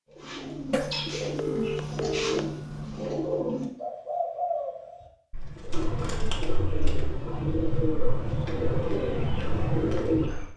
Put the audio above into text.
(no speech)